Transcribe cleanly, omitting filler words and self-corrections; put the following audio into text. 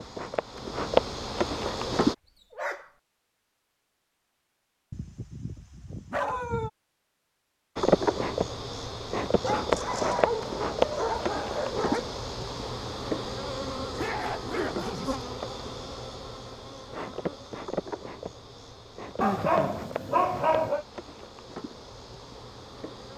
(no speech)